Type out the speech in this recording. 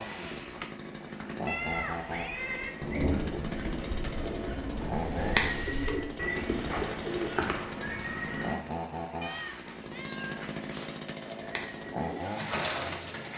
(no speech)